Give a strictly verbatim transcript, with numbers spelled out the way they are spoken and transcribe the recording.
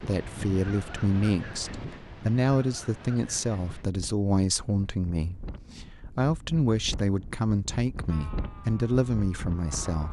that fear left me next, and now it is the thing itself that is always haunting me. I often wish they would come and take me, and deliver me from myself.